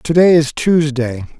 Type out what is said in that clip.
Today is Tuesday,